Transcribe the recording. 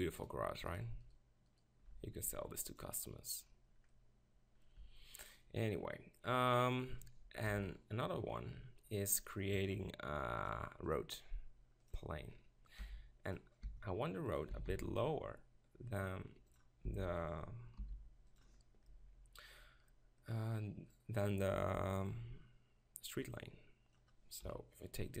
Beautiful garage, right? You can sell this to customers. Anyway, and another one is creating a road plane, and I want the road a bit lower than the street lane. So if I take